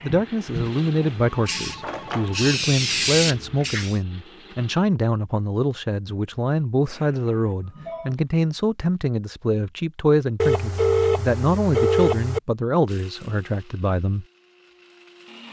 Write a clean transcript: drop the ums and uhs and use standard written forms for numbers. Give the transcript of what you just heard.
The darkness is illuminated by torches, whose weird flames flare and smoke and wind, and shine down upon the little sheds which line both sides of the road, and contain so tempting a display of cheap toys and trinkets that not only the children, but their elders, are attracted by them.